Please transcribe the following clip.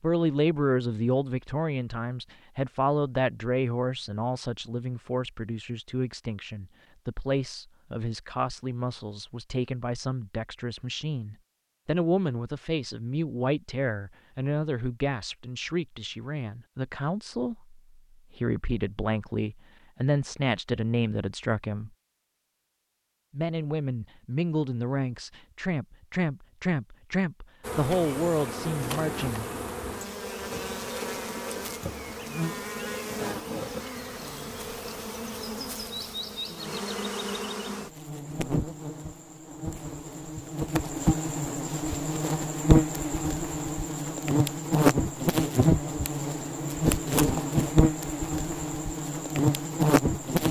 Burly laborers of the old Victorian times had followed that dray horse and all such living force producers to extinction. The place of his costly muscles was taken by some dexterous machine. Then a woman with a face of mute white terror, and another who gasped and shrieked as she ran. "The council?" he repeated blankly, and then snatched at a name that had struck him. Men and women mingled in the ranks. Tramp, tramp, tramp, tramp. The whole world seemed marching.